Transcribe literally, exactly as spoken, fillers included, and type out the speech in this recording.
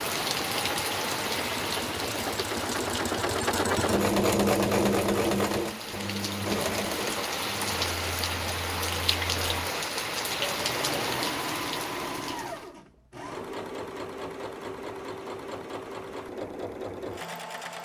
(no speech)